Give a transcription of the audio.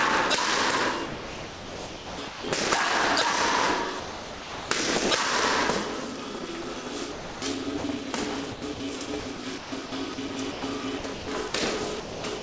(no speech)